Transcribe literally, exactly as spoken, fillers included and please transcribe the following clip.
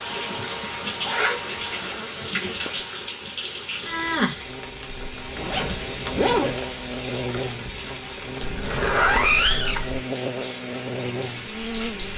Ah.